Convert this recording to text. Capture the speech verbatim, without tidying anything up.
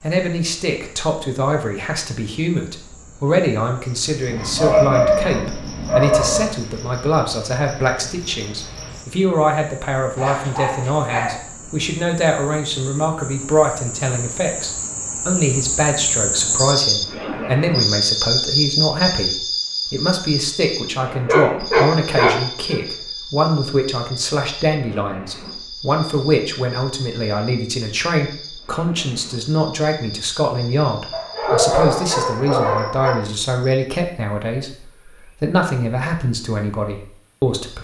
An ebony stick topped with ivory has to be humoured. Already I am considering a silk-lined cape, and it is settled that my gloves are to have black stitchings. If you or I had the power of life and death in our hands, we should no doubt arrange some remarkably bright and telling effects. Only his bad strokes surprise him, and then we may suppose that he is not happy. It must be a stick which I can drop, or on occasion kick, one with which I can slash dandelions, one for which, when ultimately I leave it in a train, conscience does not drag me to Scotland Yard. I suppose this is the reason why diaries are so rarely kept nowadays, that nothing ever happens to anybody. Forced to